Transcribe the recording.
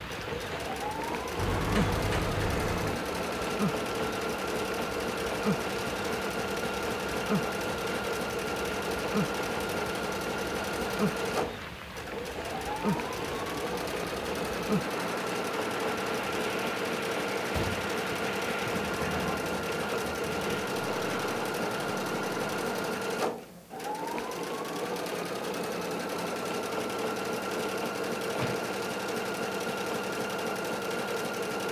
(no speech)